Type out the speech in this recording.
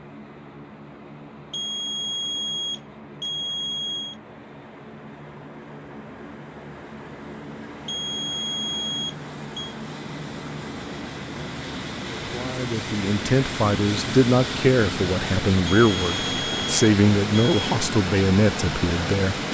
Why that the intent fighters did not care for what happened rearward, saving that no hostile bayonets appeared there.